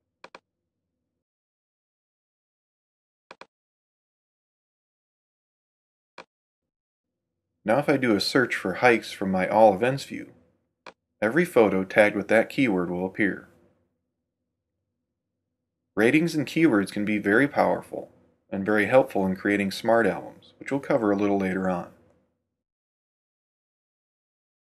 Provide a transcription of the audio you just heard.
Now if I do a search for hikes from my All Events view, every photo tagged with that keyword will appear. Ratings and keywords can be very powerful and very helpful in creating smart albums, which we'll cover a little later on.